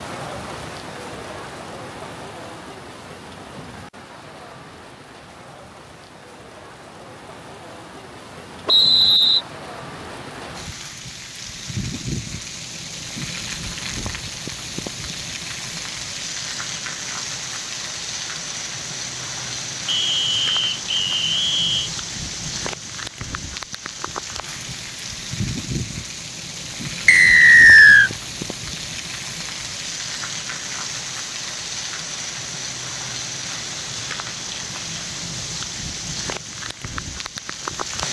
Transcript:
(no speech)